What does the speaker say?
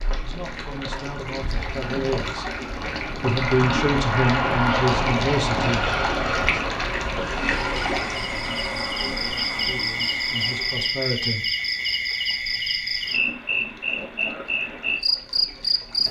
It's not understandable that he had been true to him and his adversity and his prosperity.